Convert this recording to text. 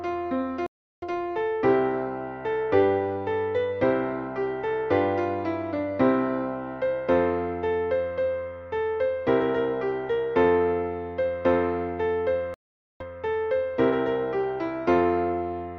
(no speech)